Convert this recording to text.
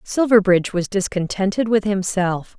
Silverbridge was discontented with himself.